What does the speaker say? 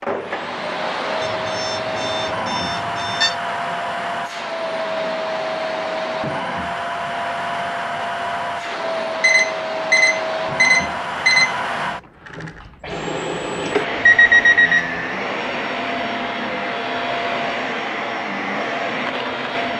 (no speech)